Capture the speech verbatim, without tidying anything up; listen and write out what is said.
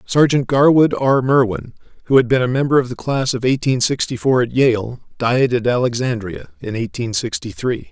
Sergeant Garwood R. Merwin, who had been a member of the class of eighteen sixty-four at Yale, died at Alexandria in eighteen sixty-three.